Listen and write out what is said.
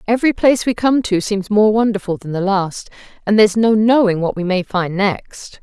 Every place we come to seems more wonderful than the last, and there's no knowing what we may find next.